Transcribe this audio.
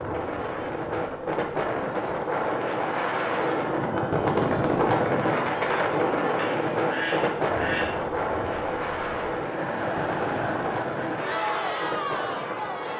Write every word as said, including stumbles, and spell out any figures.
(no speech)